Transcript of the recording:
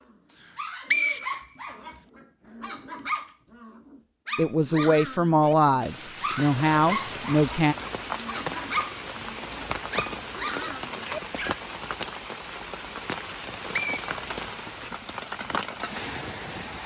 It was away from all odds. No house, no cat.